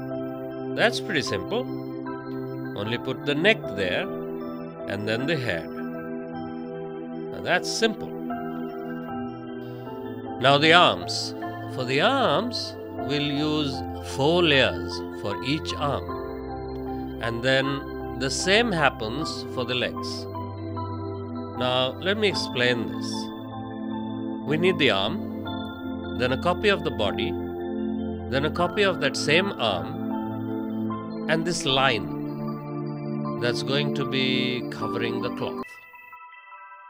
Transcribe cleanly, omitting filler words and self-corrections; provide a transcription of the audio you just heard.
That's pretty simple. Only put the neck there and then the head. Now that's simple. Now the arms. For the arms, we'll use 4 layers for each arm. And then the same happens for the legs. Now let me explain this. We need the arm, then a copy of the body, then a copy of that same arm, and this line that's going to be covering the cloth.